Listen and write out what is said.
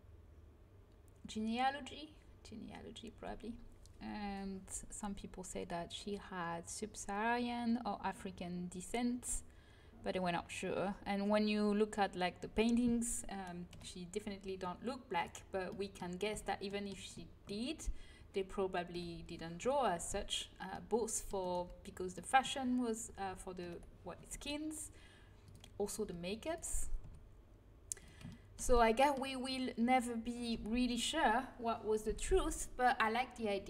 genealogy probably. And some people say that she had sub-Saharan or African descent, but they were not sure. And when you look at like the paintings, she definitely don't look black, but we can guess that even if she did, they probably didn't draw as such, both because the fashion was for the white skins, also the makeups. So I guess we will never be really sure what was the truth, but I like the idea